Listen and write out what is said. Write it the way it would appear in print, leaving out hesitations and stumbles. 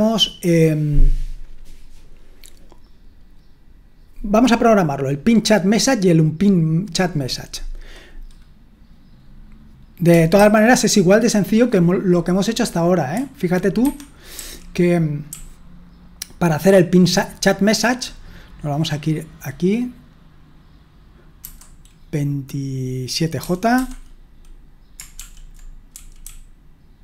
Vamos a programarlo, el pin chat message y el unpin chat message. De todas maneras es igual de sencillo que lo que hemos hecho hasta ahora, ¿eh? Fíjate tú que para hacer el pin chat message nos vamos aquí 27J